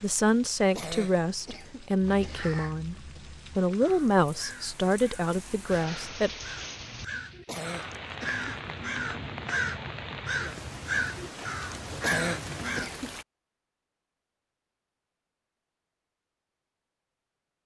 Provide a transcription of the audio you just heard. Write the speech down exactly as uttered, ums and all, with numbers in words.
The sun sank to rest, and night came on, when a little mouse started out of the grass that